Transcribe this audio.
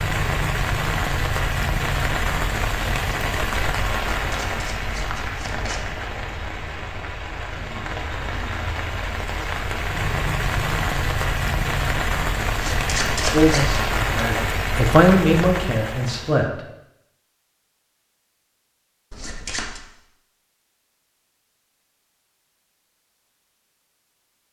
They finally made my camp and slept.